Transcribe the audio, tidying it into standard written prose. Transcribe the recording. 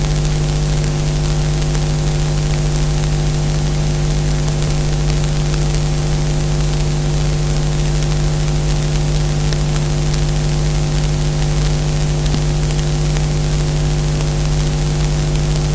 (no speech)